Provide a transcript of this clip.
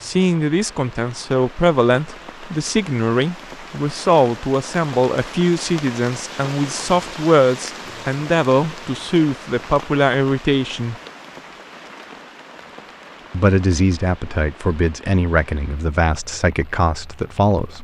Seeing this content so prevalent, the Signory resolved to assemble a few citizens and with soft words endeavor to soothe the popular irritation. But a diseased appetite forbids any reckoning of the vast psychic cost that follows.